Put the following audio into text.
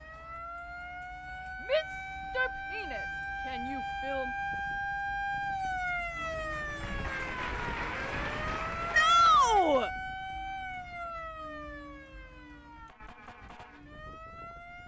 Mr. Penis, can you film? No!